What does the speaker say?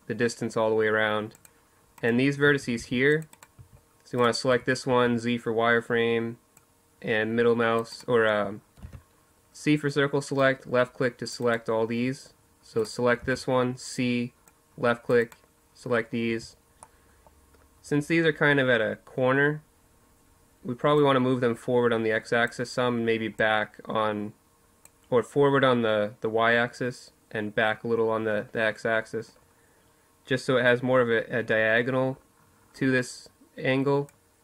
the distance all the way around. And these vertices here, so you want to select this one, Z for wireframe, and middle mouse, or C for circle select, left click to select all these. So select this one, C, left click, select these. Since these are kind of at a corner, we probably want to move them forward on the x-axis some, and maybe back on, or forward on the y-axis, and back a little on the x-axis, just so it has more of a diagonal to this angle,